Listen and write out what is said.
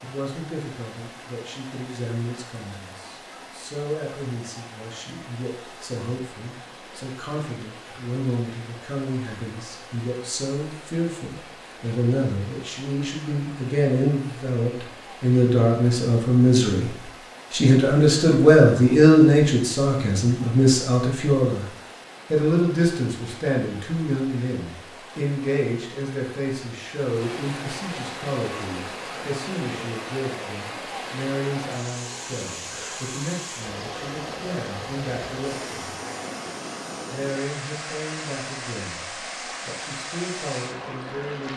It wasn't difficult, but she could examine its contents. So apprehensive was she, yet so hopeful, so confident one moment of the coming happiness, and yet so fearful at another that she should be again enveloped in the darkness of her misery. She had understood well the ill-natured sarcasm of Miss Altifiorla. At a little distance were standing 2 young men, engaged, as their faces showed, in facetious colloquy. As soon as she observed them, Marian's eyes fell. But the next moment she looked down and back to look. Marian had fallen back again, but she still followed a very little